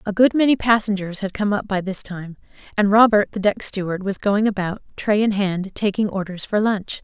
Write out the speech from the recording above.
A good many passengers had come up by this time, and Robert, the deck steward, was going about, tray in hand, taking orders for lunch.